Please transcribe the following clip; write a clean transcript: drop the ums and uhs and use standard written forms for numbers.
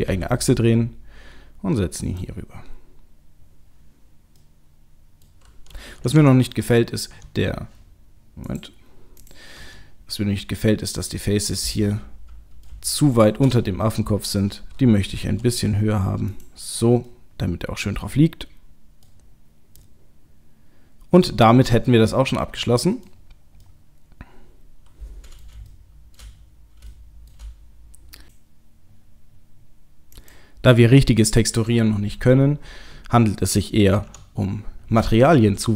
die eigene Achse drehen und setzen ihn hier rüber. Was mir noch nicht gefällt, ist dass die Faces hier zu weit unter dem Affenkopf sind. Die möchte ich ein bisschen höher haben. So, damit er auch schön drauf liegt. Und damit hätten wir das auch schon abgeschlossen. Da wir richtiges Texturieren noch nicht können, handelt es sich eher um Materialienzuweisung.